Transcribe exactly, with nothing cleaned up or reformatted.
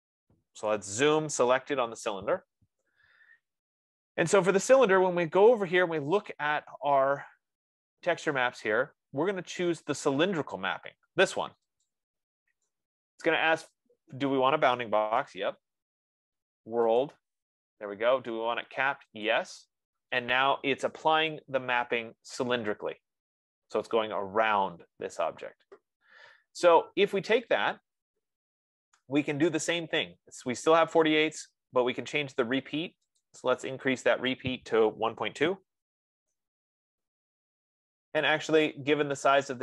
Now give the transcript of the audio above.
So let's zoom selected on the cylinder. And so for the cylinder, when we go over here and we look at our texture maps here, we're going to choose the cylindrical mapping, this one. It's going to ask, do we want a bounding box? Yep. World. There we go. Do we want it capped? Yes. And now it's applying the mapping cylindrically. So it's going around this object. So if we take that, we can do the same thing. We still have forty-eighths, but we can change the repeat. So let's increase that repeat to one point two. And actually, given the size of the